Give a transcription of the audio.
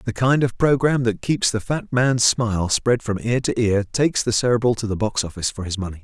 The kind of program that keeps the fat man's smile spread from ear to ear takes the Cerebral to the box office for his money.